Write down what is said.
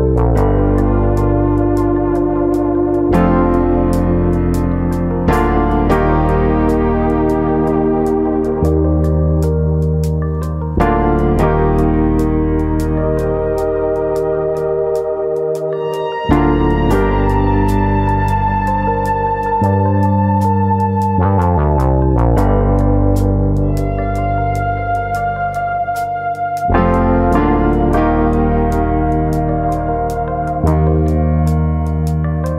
(no speech)